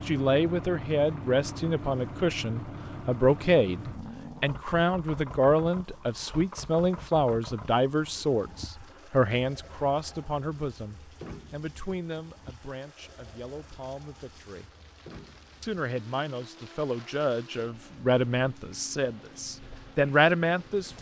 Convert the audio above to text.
She lay with her head resting upon a cushion of brocade, and crowned with a garland of sweet-smelling flowers of divers sorts, her hands crossed upon her bosom, and between them a branch of yellow palm of victory. No sooner had Minos, the fellow judge of Rhadamanthus, said this, than Rhadamanthus